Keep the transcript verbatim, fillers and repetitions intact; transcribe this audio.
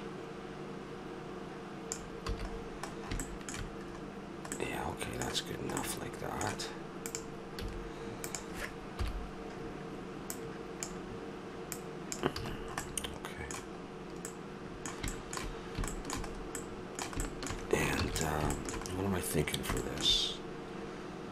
Yeah, okay, that's good enough like that. Okay. And um, what am I thinking for this?